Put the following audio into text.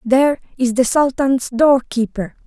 There is the Sultan's doorkeeper.